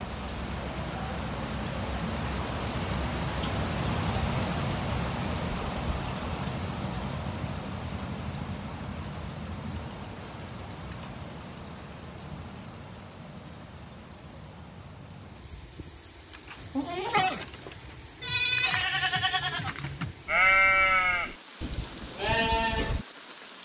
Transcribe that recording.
(no speech)